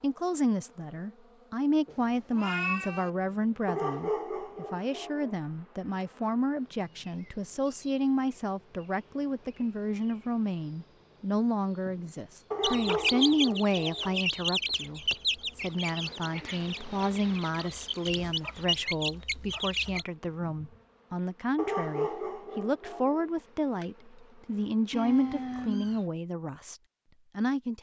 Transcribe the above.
In closing this letter, I may quiet the minds of our reverend brethren if I assure them that my former objection to associating myself directly with the conversion of Romayne no longer exists. "Pray send me away if I interrupt you," said Madame Fontaine, pausing modestly on the threshold before she entered the room. On the contrary, he looked forward with delight to the enjoyment of cleaning away the rust. "And I can